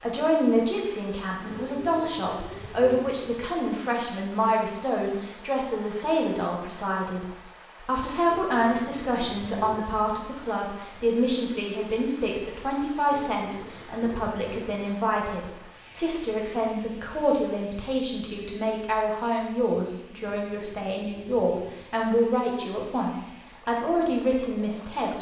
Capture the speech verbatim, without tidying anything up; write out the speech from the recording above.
Adjoining the gipsy encampment was a doll shop, over which the cunning freshman Myra Stone, dressed as a sailor doll, presided. After several earnest discussions on the part of the club, the admission fee had been fixed at twenty-five cents and the public had been invited. Sister extends a cordial invitation to you to make our home yours during your stay in New York, and will write you at once. I've already written Miss Tebbs